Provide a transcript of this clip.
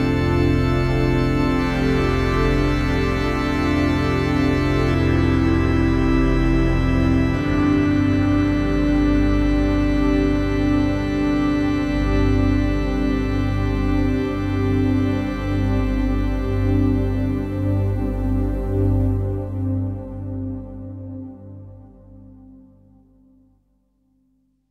(no speech)